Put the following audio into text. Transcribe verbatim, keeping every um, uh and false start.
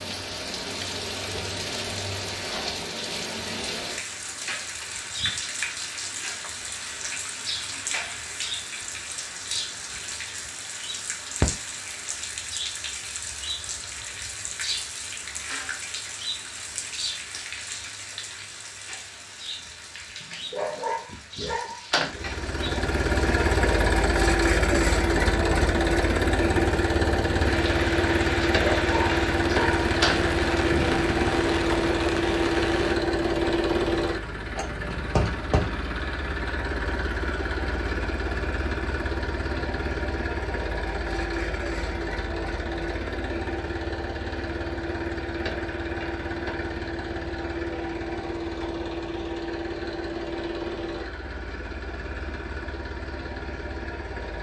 (no speech)